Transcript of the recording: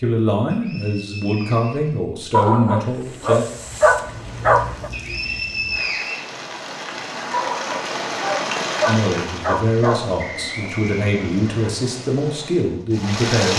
particular line as wood carving or stone, metal, clay? Knowledge of the various arts which would enable you to assist the more skilled in preparing